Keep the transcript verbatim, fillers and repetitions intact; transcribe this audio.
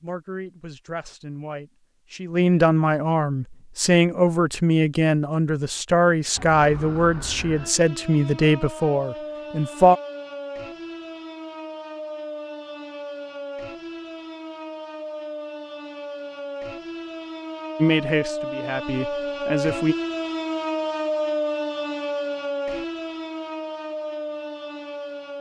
Marguerite was dressed in white. She leaned on my arm, saying over to me again under the starry sky the words she had said to me the day before, and fought. We made haste to be happy, as if we...